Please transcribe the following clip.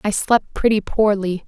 I slept pretty poorly.